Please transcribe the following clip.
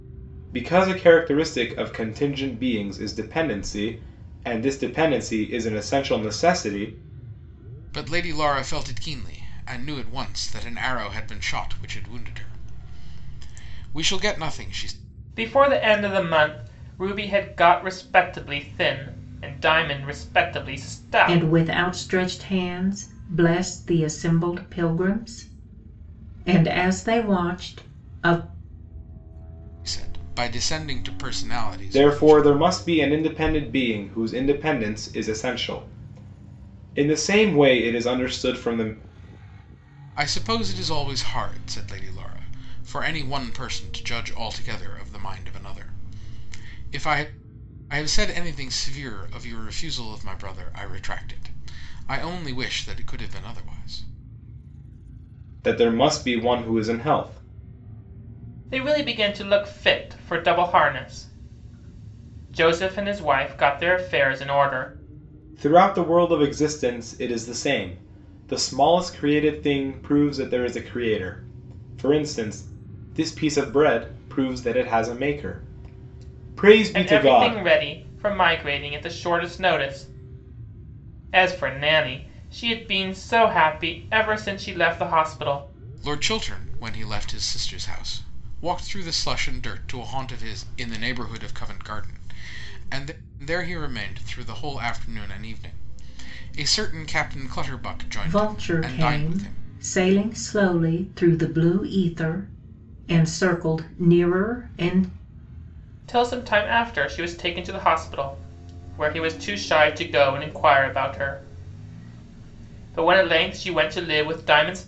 Because a characteristic of contingent beings is dependency, and this dependency is an essential necessity... But Lady Laura felt it keenly, and knew at once that an arrow had been shot which had wounded her. We shall get nothing, she said. Before the end of the month, Ruby had got respectably thin, and Diamond respectably stout. And with outstretched hands blessed the assembled pilgrims. And as they watched, said, by descending to personalities. Therefore there must be an independent being whose independence is essential. In the same way it is understood from the... I suppose it is always hard, said Lady Laura, for any one person to judge altogether of the mind of another. If I have said anything severe of your refusal of my brother, I retract it. I only wish that it could have been otherwise. That there must be one who is in health. They really began to look fit for double harness. Joseph and his wife got their affairs in order. Throughout the world of existence it is the same. The smallest created thing proves that there is a creator. For instance, this piece of bread proves that it has a maker. Praise be to God. And everything ready for migrating at the shortest notice. As for Nanny, she had been so happy ever since she left the hospital. Lord Chiltern, when he left his sister's house, walked through the slush and dirt to a haunt of his in the neighbourhood of Covent Garden, and there he remained through the whole afternoon and evening. A certain Captain Clutterbuck joined him and dined with him. Sailing slowly through the blue ether, and circled nearer and... till some time after she was taken to the hospital, where he was too shy to go and inquire about her. But when at length she went to live with Diamond's